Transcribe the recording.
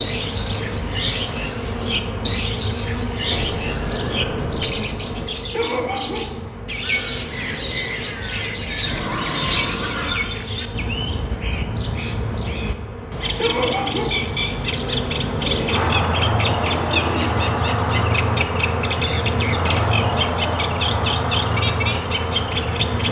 (no speech)